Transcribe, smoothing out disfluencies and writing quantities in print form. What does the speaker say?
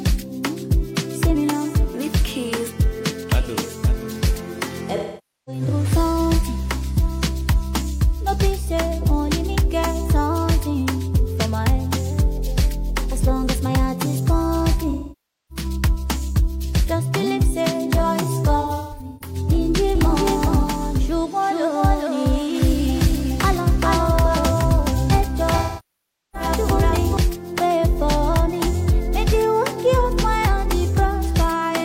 (no speech)